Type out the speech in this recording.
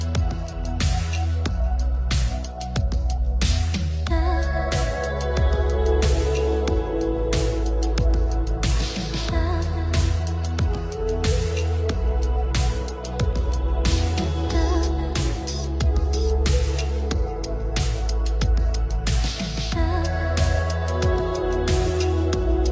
(no speech)